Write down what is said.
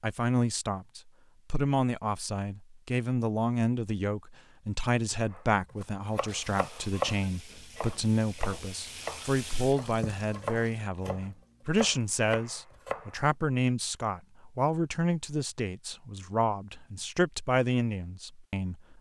I finally stopped, put him on the offside, gave him the long end of the yoke, and tied his head back with that halter strap to the chain, but to no purpose, for he pulled by the head very heavily. Tradition says, a trapper named Scott, while returning to the States, was robbed and stripped by the Indians.